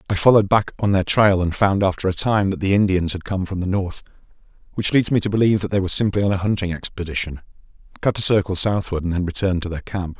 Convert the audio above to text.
I followed back on their trail and found after a time that the Indians had come from the north, which leads me to believe that they were simply on a hunting expedition. Cut a circle southward and then returned to their camp.